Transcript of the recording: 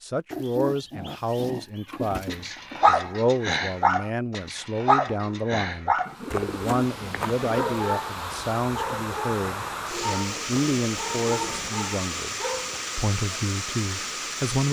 Such roars and howls and cries as rose while the man went slowly down the line gave one a good idea of the sounds to be heard in Indian forests and jungles. Point of view 2. As one